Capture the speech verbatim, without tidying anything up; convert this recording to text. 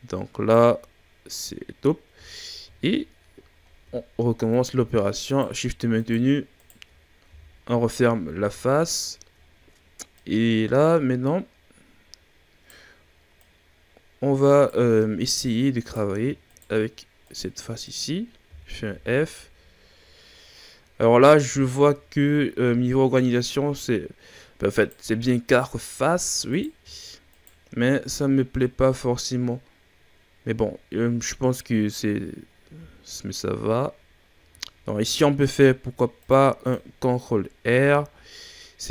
Donc là, c'est top. Et on recommence l'opération. Shift maintenu. On referme la face. Et là, maintenant, on va euh, essayer de travailler avec cette face ici. Je fais un F. Alors là, je vois que euh, niveau organisation, c'est ben, en fait, c'est bien quatre faces, oui. Mais ça me plaît pas forcément. Mais bon, euh, je pense que c'est... Mais ça va. Donc ici, on peut faire, pourquoi pas, un contrôle R.